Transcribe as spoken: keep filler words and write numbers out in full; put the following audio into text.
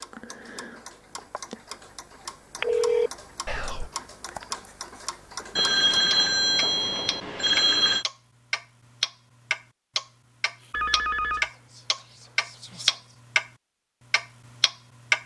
(no speech)